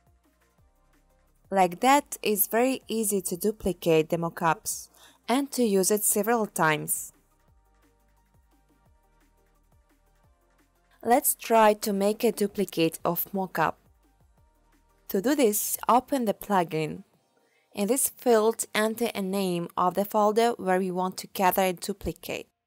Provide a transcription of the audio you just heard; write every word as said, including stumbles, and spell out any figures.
Like that, it's very easy to duplicate the mockups and to use it several times. Let's try to make a duplicate of mockup. To do this, open the plugin. In this field, enter a name of the folder where we want to gather a duplicate.